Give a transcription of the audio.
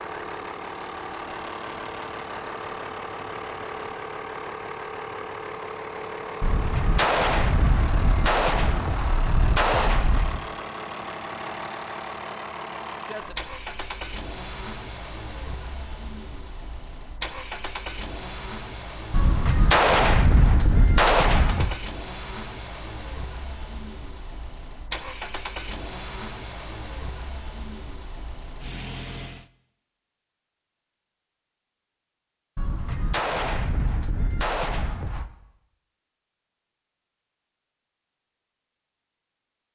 (no speech)